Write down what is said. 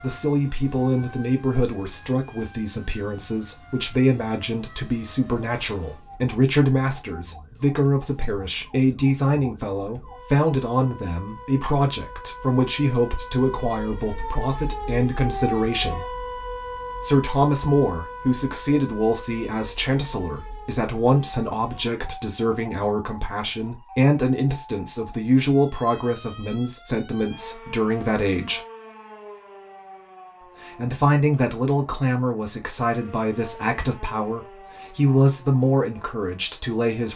The silly people in the neighborhood were struck with these appearances, which they imagined to be supernatural, and Richard Masters, vicar of the parish, a designing fellow, founded on them a project from which he hoped to acquire both profit and consideration. Sir Thomas More, who succeeded Wolsey as Chancellor, is at once an object deserving our compassion and an instance of the usual progress of men's sentiments during that age. And finding that little clamor was excited by this act of power, he was the more encouraged to lay his